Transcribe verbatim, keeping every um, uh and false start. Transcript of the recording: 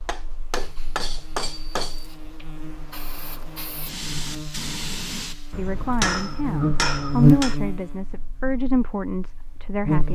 Required in town, a military business of urgent importance to their happiness.